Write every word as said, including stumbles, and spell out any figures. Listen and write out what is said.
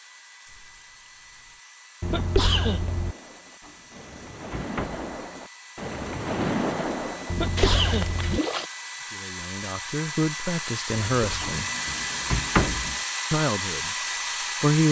young doctor who had practiced in Huraston childhood, where he